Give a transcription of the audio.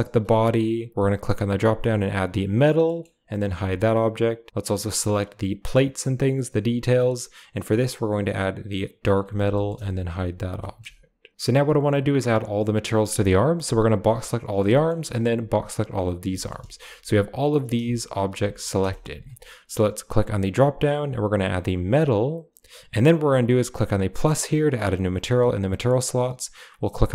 Select the body. We're going to click on the drop down and add the metal and then hide that object. Let's also select the plates and things, the details. And for this, we're going to add the dark metal and then hide that object. So now what I want to do is add all the materials to the arms. So we're going to box select all the arms and then box select all of these arms. So we have all of these objects selected. So let's click on the drop down and we're going to add the metal. And then what we're going to do is click on the plus here to add a new material in the material slots. We'll click